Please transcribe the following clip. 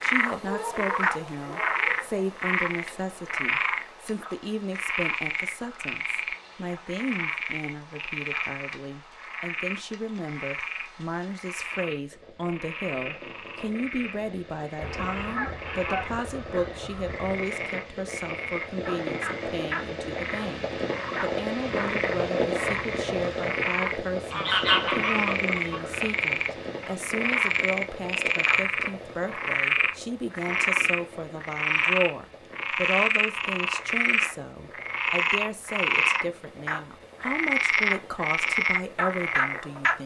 She had not spoken to him, save under necessity, since the evening spent at the Suttons. "My things," Anna repeated hurriedly, and then she remembered Meyers' phrase on the hill. "Can you be ready by that time?" The deposit book she had always kept herself for convenience of paying into the bank, but Anna wondered whether a secret shared by 5 persons could long remain a secret. As soon as the girl passed her 15th birthday, she began to sew for the bottom drawer. But all those things changed so. I dare say it's different now. How much will it cost to buy everything, do you think?